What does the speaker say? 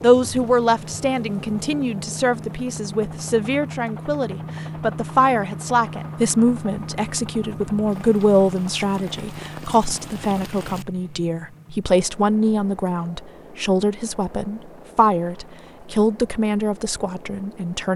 Those who were left standing continued to serve the pieces with severe tranquility, but the fire had slackened. This movement, executed with more goodwill than strategy, cost the Fanico Company dear. He placed one knee on the ground, shouldered his weapon, fired, killed the commander of the squadron, and turned